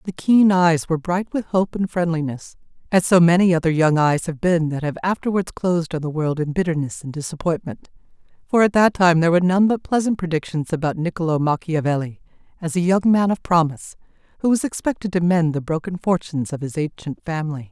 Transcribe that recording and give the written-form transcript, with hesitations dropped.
The keen eyes were bright with hope and friendliness, as so many other young eyes have been that have afterwards closed on the world in bitterness and disappointment. For at that time there were none but pleasant predictions about Niccolo Machiavelli as a young man of promise, who was expected to mend the broken fortunes of his ancient family.